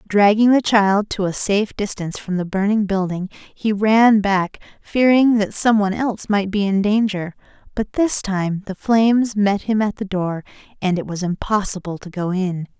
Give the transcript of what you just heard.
Dragging the child to a safe distance from the burning building, he ran back, fearing that someone else might be in danger. But this time the flames met him at the door, and it was impossible to go in.